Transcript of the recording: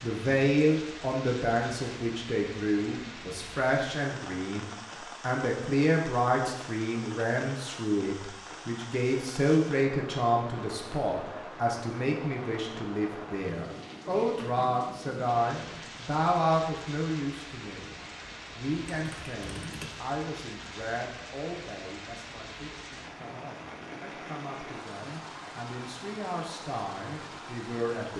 The vale on the banks of which they grew was fresh and green, and a clear bright stream ran through it, which gave so great a charm to the spot as to make me wish to live there. "Old Rod," said I, "thou art of no use to me. Weak and faint, I was in dread all day as my wits had come up to them, and in 3 hours' time we were at the